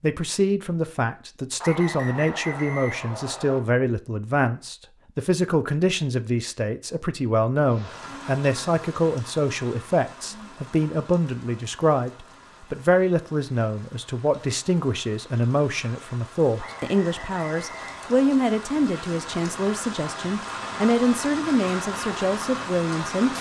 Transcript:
They proceed from the fact that studies on the nature of the emotions are still very little advanced. The physical conditions of these states are pretty well known, and their psychical and social effects have been abundantly described, but very little is known as to what distinguishes an emotion from a thought. The English powers, William had attended to his Chancellor's suggestion and had inserted the names of Sir Joseph Williamson,